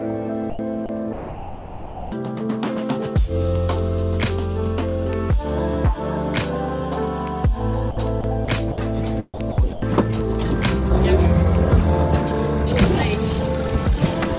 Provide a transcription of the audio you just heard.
(no speech)